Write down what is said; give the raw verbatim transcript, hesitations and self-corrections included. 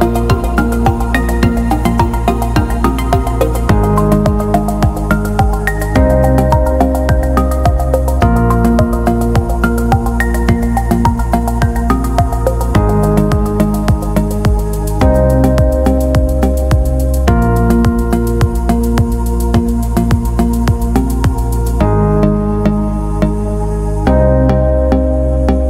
(no speech)